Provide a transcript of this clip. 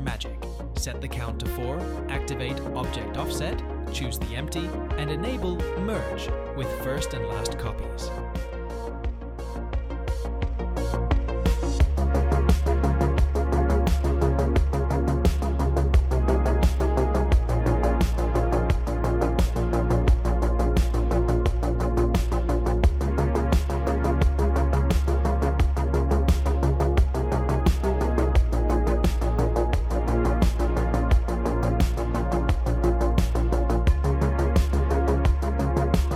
Magic. Set the count to 4, activate Object Offset, choose the empty, and enable Merge with first and last copies.